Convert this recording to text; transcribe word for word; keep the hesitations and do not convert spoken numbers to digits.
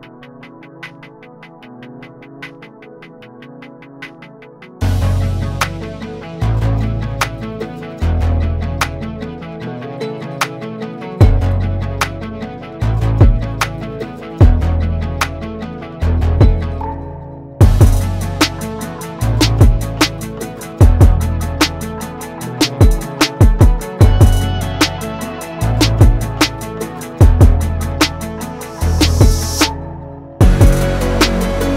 (no speech)